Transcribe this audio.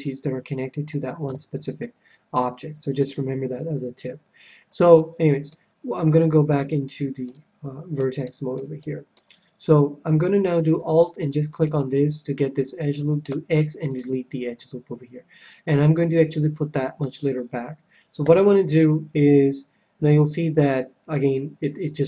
that are connected to that one specific object. So just remember that as a tip. So anyways, I'm going to go back into the vertex mode over here. So I'm going to now do Alt and just click on this to get this edge loop to X and delete the edge loop over here. And I'm going to actually put that much later back. So what I want to do is, now you'll see that again it just